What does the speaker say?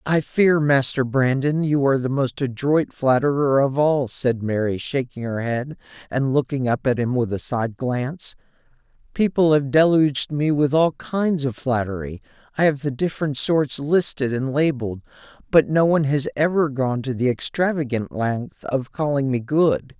"I fear, Master Brandon, you are the most adroit flatterer of all," said Mary, shaking her head and looking up at him with a side glance. "People have deluged me with all kinds of flattery. I have the different sorts listed and labeled, but no one has ever gone to the extravagant length of calling me good.